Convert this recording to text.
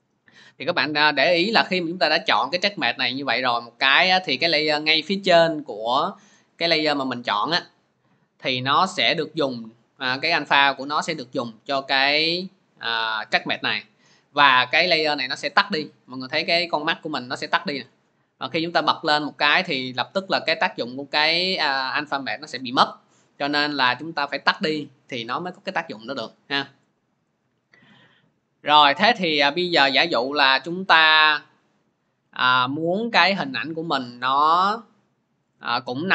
Thì các bạn để ý là khi mà chúng ta đã chọn cái checkmate này như vậy rồi, một cái thì cái layer ngay phía trên của cái layer mà mình chọn á, thì nó sẽ được dùng, cái alpha của nó sẽ được dùng cho cái checkmate này. Và cái layer này nó sẽ tắt đi. Mọi người thấy cái con mắt của mình nó sẽ tắt đi nè. Và khi chúng ta bật lên một cái thì lập tức là cái tác dụng của cái alpha mate nó sẽ bị mất. Cho nên là chúng ta phải tắt đi thì nó mới có cái tác dụng đó được ha. Rồi thế thì bây giờ giả dụ là chúng ta muốn cái hình ảnh của mình nó cũng